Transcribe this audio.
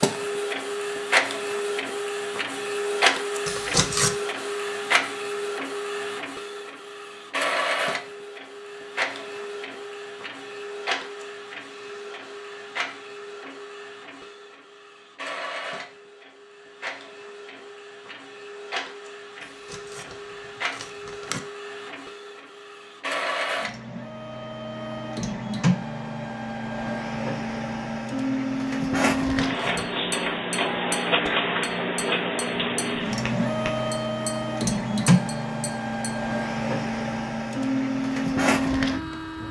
(no speech)